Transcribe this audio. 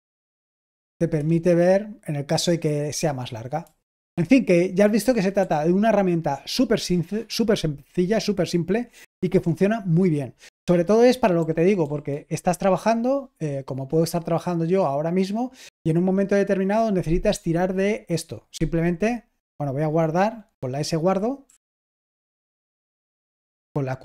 te permite ver en el caso de que sea más larga. En fin, que ya has visto que se trata de una herramienta súper sencilla, súper simple y que funciona muy bien. Sobre todo es para lo que te digo, porque estás trabajando, como puedo estar trabajando yo ahora mismo, y en un momento determinado necesitas tirar de esto. Simplemente, bueno, voy a guardar, con la S guardo, con la Q